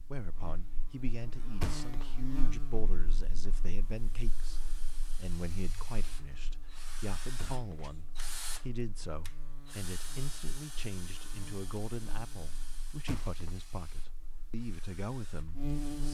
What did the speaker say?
whereupon he began to eat some huge boulders as if they had been cakes, and when he had quite finished, he offered Paul one. He did so, and it instantly changed into a golden apple, which he put in his pocket. Leave to go with him.